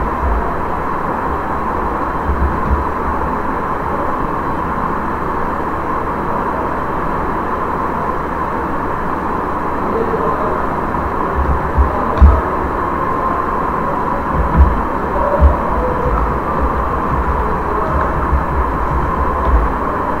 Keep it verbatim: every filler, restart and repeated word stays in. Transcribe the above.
(no speech)